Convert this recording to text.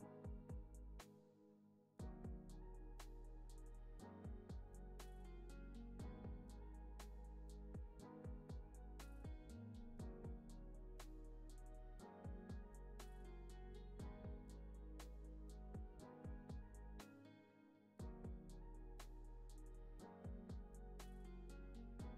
(no speech)